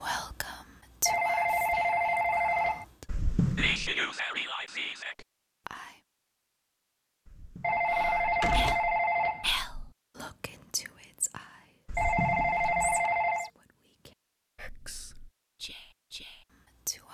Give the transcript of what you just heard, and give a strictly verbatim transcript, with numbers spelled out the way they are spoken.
Welcome to our fairy world. Please use fairy light music. I'm L. L. Look into its eyes. It sees what we can. X. J. J. To